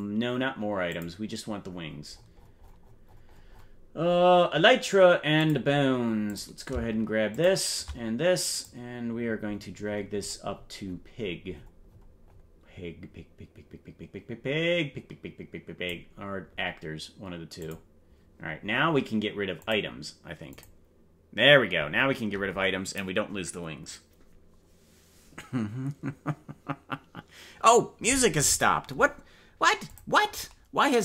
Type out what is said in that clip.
No, not more items. We just want the wings. Elytra and bones. Let's go ahead and grab this, and we are going to drag this up to pig. Pig. Or actors, one of the two. Alright, now we can get rid of items, I think. There we go. Now we can get rid of items, and we don't lose the wings. Oh, music has stopped. What? Why has